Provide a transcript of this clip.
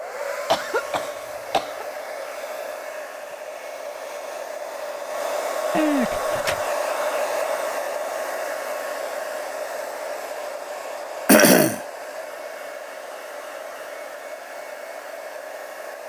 (no speech)